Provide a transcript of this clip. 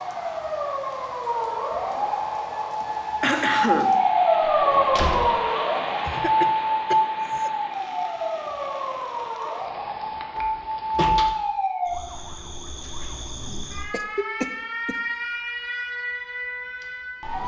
(no speech)